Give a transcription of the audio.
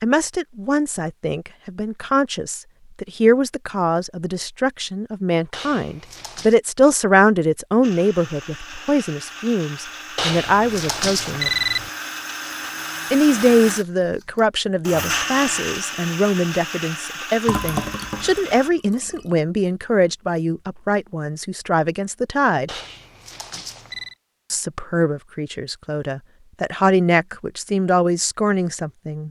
I must at once, I think, have been conscious that here was the cause of the destruction of mankind, that it still surrounded its own neighborhood with poisonous fumes, and that I was approaching it. In these days of the corruption of the other classes and Roman decadence of everything, shouldn't every innocent whim be encouraged by you upright ones who strive against the tide? Superb of creatures, Clodagh, that haughty neck which seemed always scorning something,